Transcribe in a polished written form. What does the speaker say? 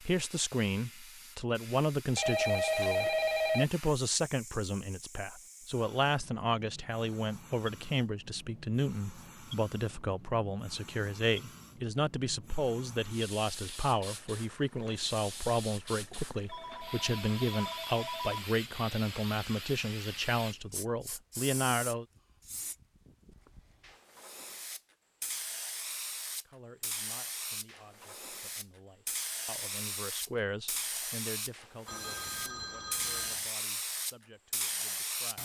Pierce the screen to let one of the constituents through, and interpose a second prism in its path. So at last in August, Halley went over to Cambridge to speak to Newton about the difficult problem and secure his aid. It is not to be supposed that he had lost his power, for he frequently solved problems very quickly, which had been given out by great continental mathematicians as a challenge to the world. Leonardo color is not in the object, but in the light of inverse squares, and their difficulty was to prove what curve a body subject to it would describe.